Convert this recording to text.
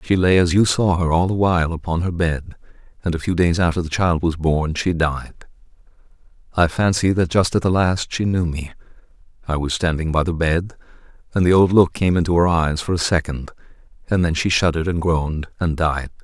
She lay as you saw her all the while upon her bed, and a few days after the child was born she died. I fancy that just at the last she knew me. I was standing by the bed, and the old look came into her eyes for a second, and then she shuddered and groaned and died.